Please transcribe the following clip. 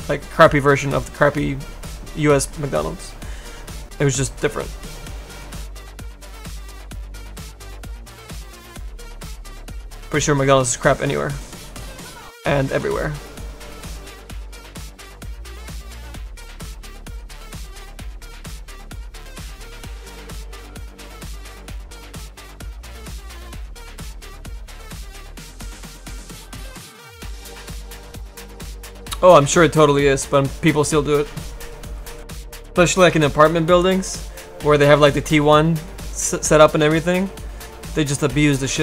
like crappy version of the crappy US McDonald's. It was just different. Pretty sure McDonald's is crap anywhere and everywhere. Oh, I'm sure it totally is, but people still do it. Especially like in apartment buildings, where they have like the T1 set up and everything. They just abuse the shit